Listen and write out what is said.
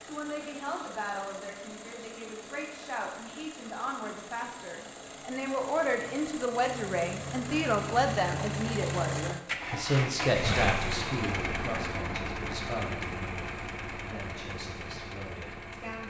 When they beheld the battle of their kindred, they gave a great shout and hastened onward the faster. And they were ordered into the wedge array, and Theodulf led them as meet it was. The scene sketched out to speed with the crossbenches responding. Then Josephus floated.